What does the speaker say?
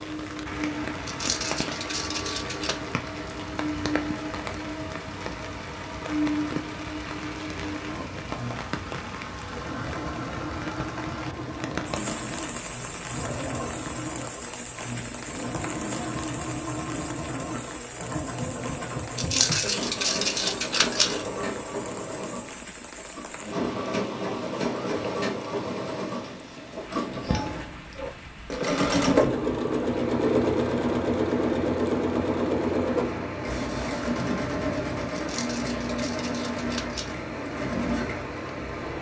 (no speech)